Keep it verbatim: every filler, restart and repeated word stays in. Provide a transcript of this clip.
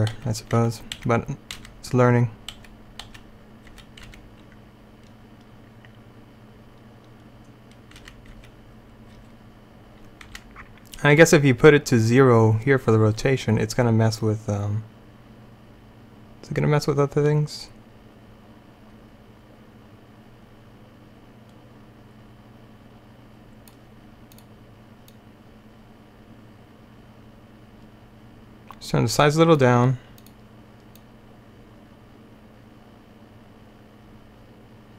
I suppose, but it's learning. I guess if you put it to zero here for the rotation, it's gonna mess with, um, is it gonna mess with other things? Just turn the size a little down.